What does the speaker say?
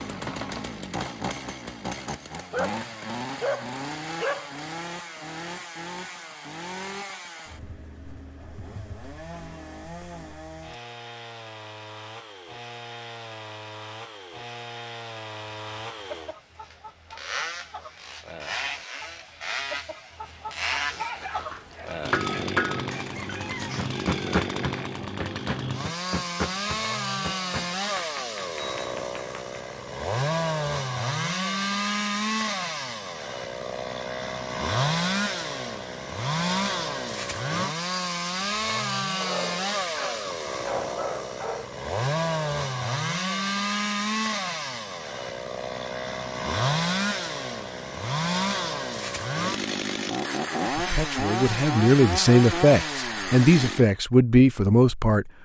Petrol would have nearly the same effects, and these effects would be, for the most part,